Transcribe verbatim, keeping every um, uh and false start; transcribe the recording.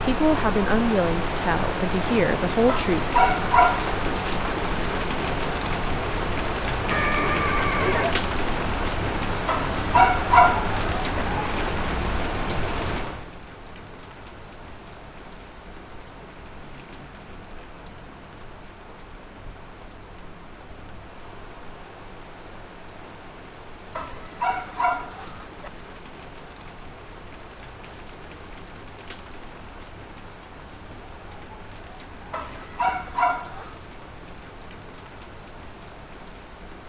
People have been unwilling to tell and to hear the whole truth.